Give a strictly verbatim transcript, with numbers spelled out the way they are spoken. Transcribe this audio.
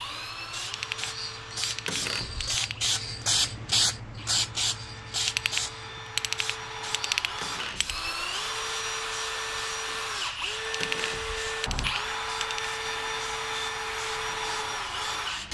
(no speech)